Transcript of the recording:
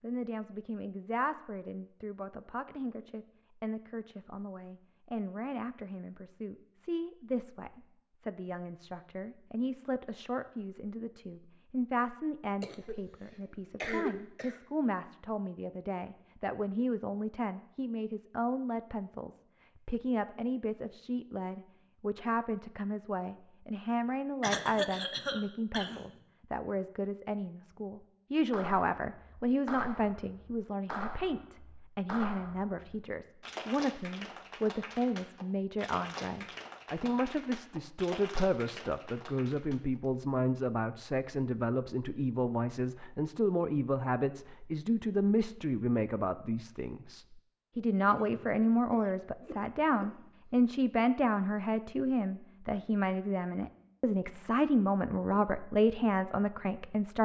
Then the damsel became exasperated and threw both the pocket handkerchief and the kerchief on the way, and ran after him in pursuit. "See, this way," said the young instructor, and he slipped a short fuse into the tube and fastened the end with paper and a piece of twine. "His schoolmaster told me the other day that when he was only 10 he made his own lead pencils, picking up any bits of sheet lead which happened to come his way, and hammering the lead out of them and making pencils that were as good as any in the school. Usually, however, when he was not inventing, he was learning how to paint, and he had a number of teachers, one of whom was the famous Major André." I think much of this distorted perverse stuff that grows up in people's minds about sex and develops into evil vices and still more evil habits is due to the mystery we make about these things. He did not wait for any more orders, but sat down, and she bent down her head to him that he might examine it. It was an exciting moment when Robert laid hands on the crank and started